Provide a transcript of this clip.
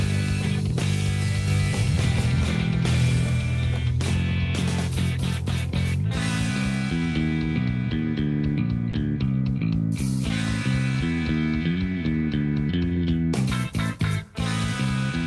(no speech)